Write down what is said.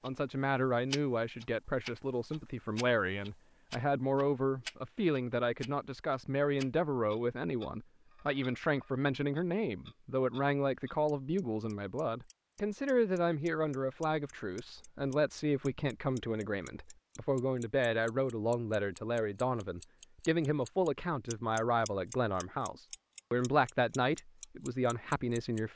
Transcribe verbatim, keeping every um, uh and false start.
On such a matter I knew I should get precious little sympathy from Larry, and I had, moreover, a feeling that I could not discuss Marian Devereux with anyone. I even shrank from mentioning her name, though it rang like the call of bugles in my blood. Consider that I'm here under a flag of truce, and let's see if we can't come to an agreement. Before going to bed, I wrote a long letter to Larry Donovan, giving him a full account of my arrival at Glenarm House. We're in black that night. It was the unhappiness in your